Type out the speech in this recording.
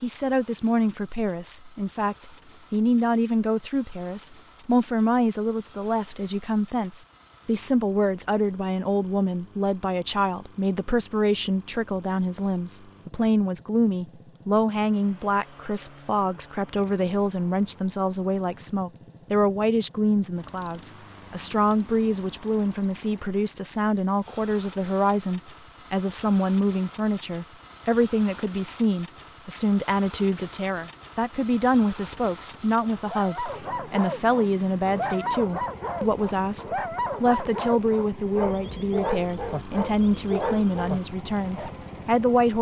He set out this morning for Paris. In fact, he need not even go through Paris. Montfermeil is a little to the left as you come thence." These simple words, uttered by an old woman led by a child, made the perspiration trickle down his limbs. The plain was gloomy. Low-hanging, black, crisp fogs crept over the hills and wrenched themselves away like smoke. There were whitish gleams in the clouds. A strong breeze which blew in from the sea produced a sound in all quarters of the horizon, as of some one moving furniture. Everything that could be seen assumed attitudes of terror. That could be done with the spokes, not with the hub. And the Felly is in a bad state too. What was asked? Left the Tilbury with the wheelwright to be repaired, intending to reclaim it on his return. Had the White